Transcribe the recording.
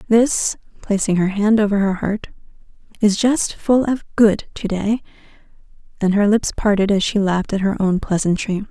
This, placing her hand over her heart, is just full of good today, and her lips parted as she laughed at her own pleasantry.